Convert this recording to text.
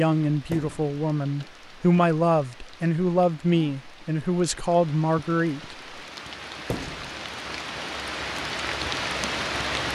young and beautiful woman, whom I loved, and who loved me, and who was called Marguerite.